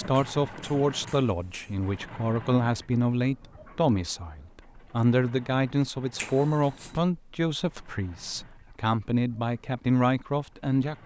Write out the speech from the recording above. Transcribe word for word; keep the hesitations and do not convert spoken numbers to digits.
starts off towards the lodge in which Coracle has been of late domiciled, under the guidance of its former occupant, Joseph Preece, accompanied by Captain Ryecroft and Jack